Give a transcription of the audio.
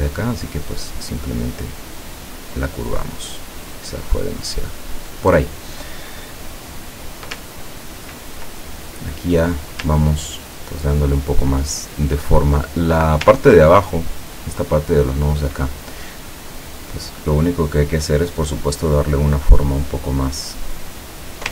de acá, así que pues simplemente la curvamos. Quizás fue demasiado por ahí. Aquí ya vamos pues dándole un poco más de forma. La parte de abajo, esta parte de los nodos de acá, pues lo único que hay que hacer es por supuesto darle una forma un poco más